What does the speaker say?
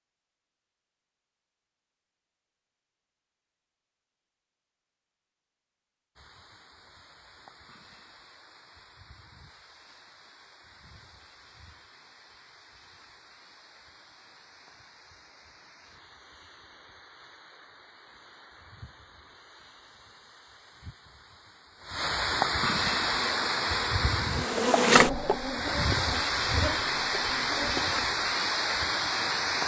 (no speech)